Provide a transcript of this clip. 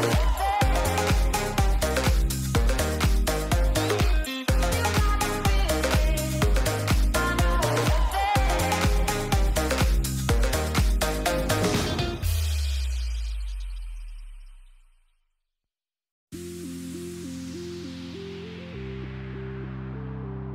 (no speech)